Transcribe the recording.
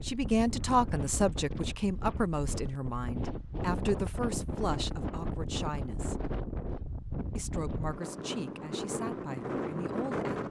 She began to talk on the subject which came uppermost in her mind after the first flush of awkward shyness. She stroked Margaret's cheek as she sat by her in the old inn